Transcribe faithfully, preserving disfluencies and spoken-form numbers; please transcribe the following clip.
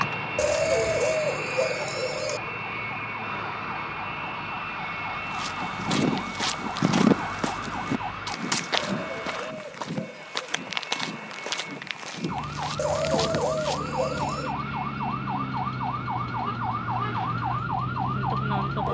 Nonton